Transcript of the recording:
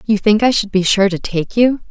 You think I should be sure to take you?